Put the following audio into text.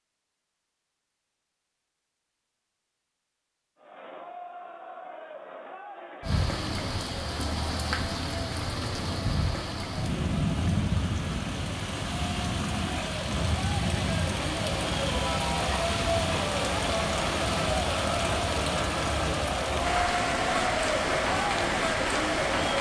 (no speech)